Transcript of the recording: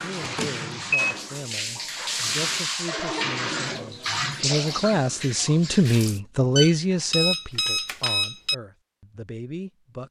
Me and Barry saw a family just before Christmas. But as a class, they seemed to me the laziest set of people on earth. The baby, Buck